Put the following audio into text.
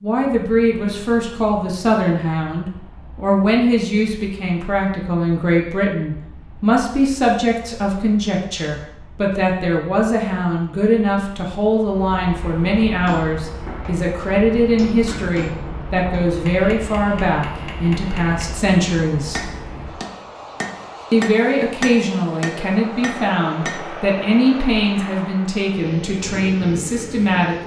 Why the breed was first called the Southern Hound, or when his use became practical in Great Britain, must be subjects of conjecture, but that there was a hound good enough to hold the line for many hours is accredited in history that goes very far back into past centuries. Very occasionally can it be found that any pains have been taken to train them systematically